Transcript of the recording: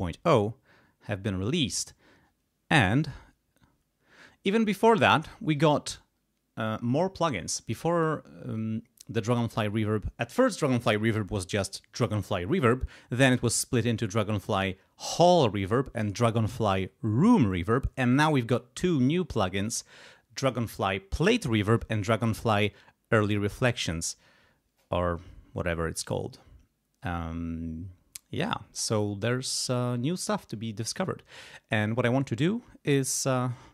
6.0 have been released. And even before that, we got more plugins. Before the Dragonfly Reverb, at first Dragonfly Reverb was just Dragonfly Reverb, then it was split into Dragonfly Hall Reverb and Dragonfly Room Reverb, and now we've got two new plugins, Dragonfly Plate Reverb and Dragonfly Early Reflections, or whatever it's called. Yeah, so there's new stuff to be discovered. And what I want to do is